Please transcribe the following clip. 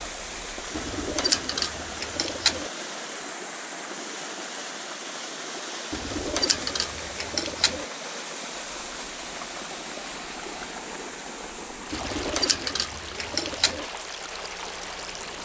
(no speech)